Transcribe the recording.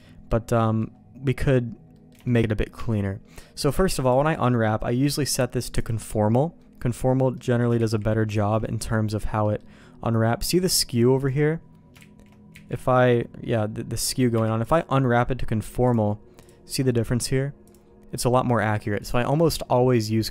but we could make it a bit cleaner. So first of all, when I unwrap, I usually set this to conformal. Conformal generally does a better job in terms of how it unwraps. See the skew over here? If I, the skew going on. If I unwrap it to conformal, see the difference here? It's a lot more accurate. So I almost always use